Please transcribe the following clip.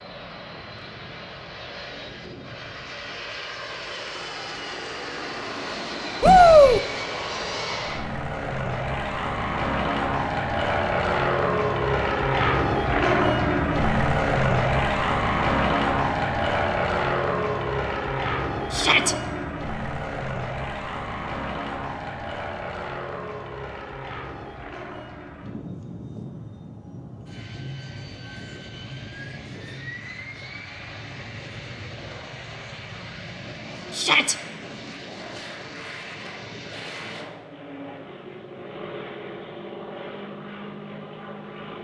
Shit! Shit!